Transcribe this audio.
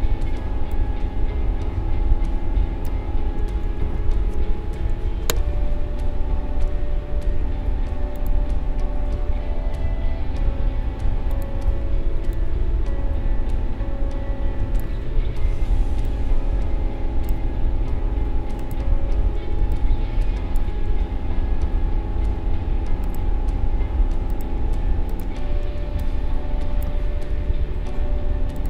(no speech)